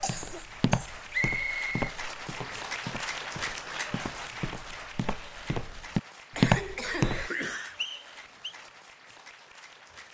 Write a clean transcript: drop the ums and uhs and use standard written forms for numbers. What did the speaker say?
(no speech)